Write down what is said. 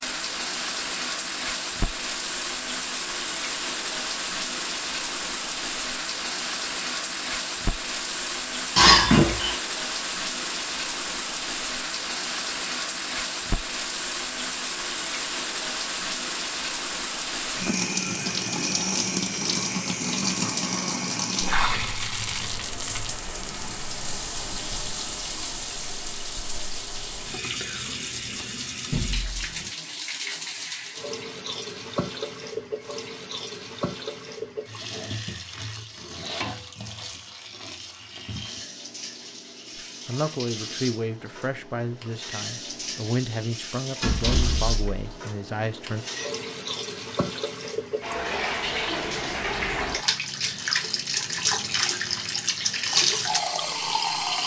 Unluckily, the tree waved a fresh bite this time, the wind having sprung up and blown the fog away, and his eyes turned.